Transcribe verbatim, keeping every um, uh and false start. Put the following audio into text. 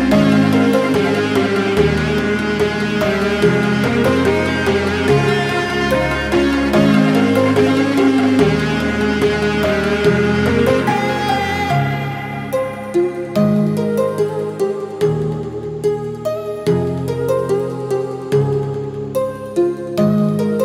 (no speech)